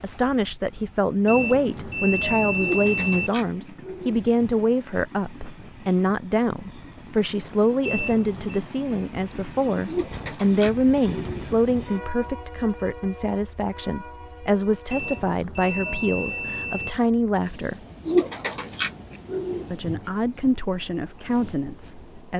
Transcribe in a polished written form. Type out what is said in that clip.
Astonished that he felt no weight when the child was laid in his arms, he began to wave her up, and not down, for she slowly ascended to the ceiling as before, and there remained, floating in perfect comfort and satisfaction, as was testified by her peals of tiny laughter. Such an odd contortion of countenance,